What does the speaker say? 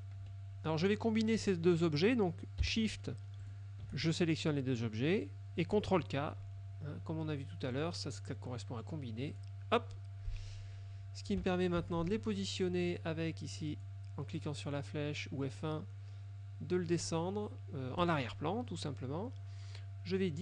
Alors je vais combiner ces deux objets, donc Shift, je sélectionne les deux objets, et CTRL-K, hein, comme on a vu tout à l'heure, ça correspond à combiner. Hop, ce qui me permet maintenant de les positionner avec ici, en cliquant sur la flèche ou F1, de le descendre en arrière-plan tout simplement. Je vais